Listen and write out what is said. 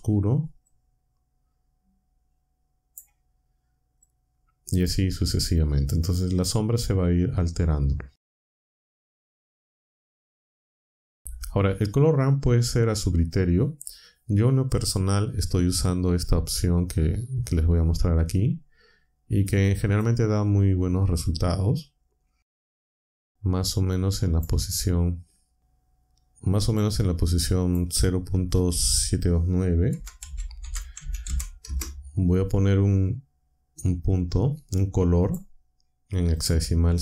oscuro. Y así sucesivamente. Entonces la sombra se va a ir alterando. Ahora, el color ramp puede ser a su criterio. Yo en lo personal estoy usando esta opción que les voy a mostrar aquí. Y que generalmente da muy buenos resultados. Más o menos en la posición 0.729. Voy a poner un punto, un color en hexadecimal